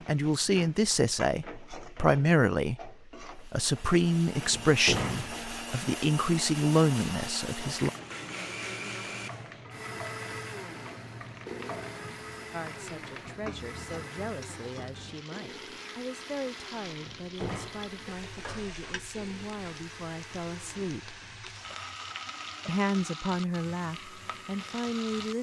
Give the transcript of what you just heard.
And you will see in this essay, primarily, a supreme expression of the increasing loneliness of his life. Such a treasure so jealously as she might. I was very tired, but in spite of my fatigue, it was some while before I fell asleep. Hands upon her lap, and finally